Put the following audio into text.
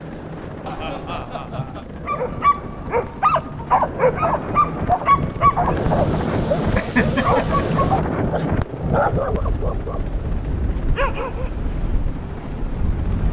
(no speech)